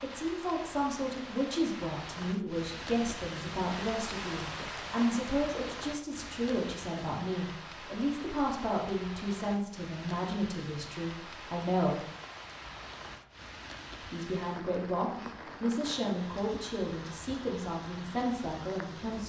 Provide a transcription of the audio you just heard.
It seems like some sort of witch's work to me, the way she guessed things about the rest of you. And I suppose it's just as true what she said about me. At least the part about being too sensitive and imaginative is true. I know. He's behind the great rock. Mrs. Sherman called the children to seat themselves in the semicircle and become